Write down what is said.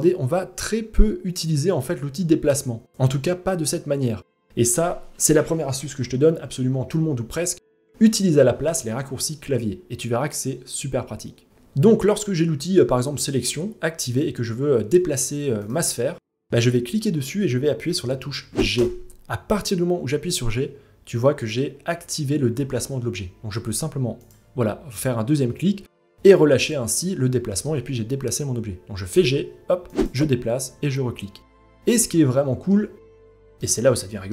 on va très peu utiliser en fait l'outil déplacement. En tout cas, pas de cette manière. Et ça, c'est la première astuce que je te donne, absolument tout le monde ou presque. Utilise à la place les raccourcis clavier et tu verras que c'est super pratique. Donc lorsque j'ai l'outil par exemple sélection activé et que je veux déplacer ma sphère, je vais cliquer dessus et je vais appuyer sur la touche G. À partir du moment où j'appuie sur G, tu vois que j'ai activé le déplacement de l'objet. Donc je peux simplement faire un deuxième clic et relâcher ainsi le déplacement et puis j'ai déplacé mon objet. Donc je fais G, hop, je déplace et je reclique. Et ce qui est vraiment cool, et c'est là où ça devient rigolo,